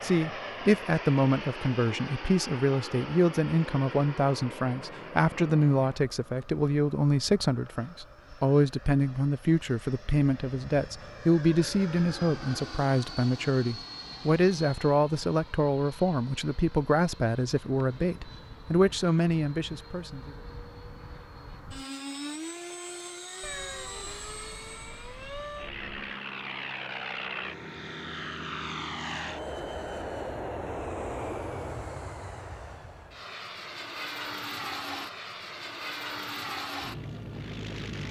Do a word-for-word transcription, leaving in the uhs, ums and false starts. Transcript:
See, if at the moment of conversion a piece of real estate yields an income of one thousand francs, after the new law takes effect it will yield only six hundred francs. Always depending upon the future for the payment of his debts, he will be deceived in his hope and surprised by maturity. What is, after all, this electoral reform, which the people grasp at as if it were a bait, and which so many ambitious persons...